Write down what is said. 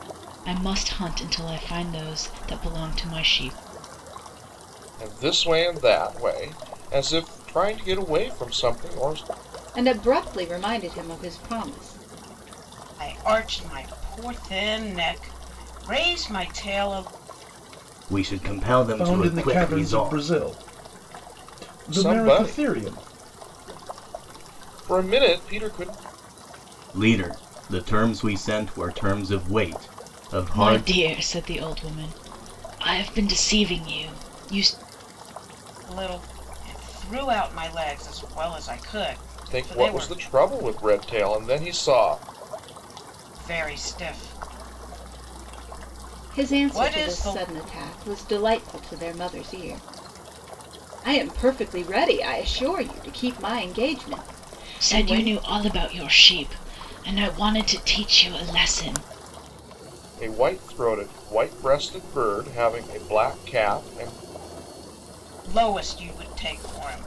I must hunt until I find those that belong to my sheep. And this way and that way, as if trying to get away from something or... And abruptly reminded him of his promise. I arched my poor thin neck, raised my tail of... We should compel them to a quick resolve. Brazil. The Merycotherium. For a minute, Peter couldn't... Leader, the terms we sent were terms of weight, of hard... My dear, said the old woman, I have been deceiving you. A little, and threw out my legs as well as I could. Think what was the trouble with Redtail, and then he saw... Very stiff. His answer to this sudden attack was delightful to their mother's ear. I am perfectly ready, I assure you, to keep my engagement. Said you knew all about your sheep, and I wanted to teach you a lesson. A white-throated, white-breasted bird having a black cap and... Lowest you would take for him.